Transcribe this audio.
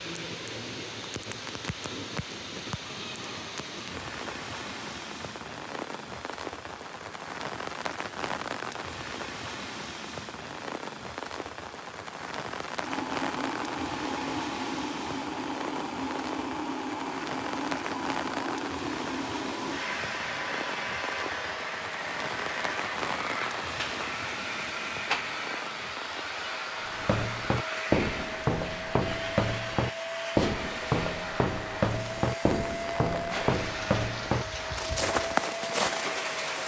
(no speech)